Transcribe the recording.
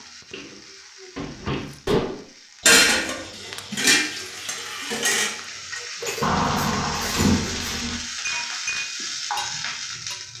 (no speech)